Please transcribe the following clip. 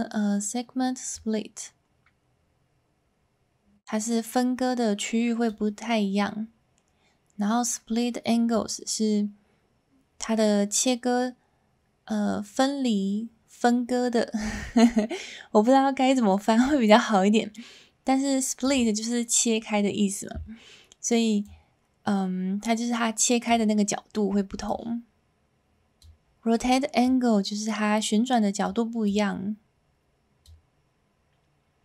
segment split， 它是分割的区域会不太一样。然后 split angles 是它的切割分割的我不知道该怎么翻会比较好一点，但是 split 就是切开的意思嘛，所以它就是它切开的那个角度会不同。rotate angle 就是它旋转的角度不一样。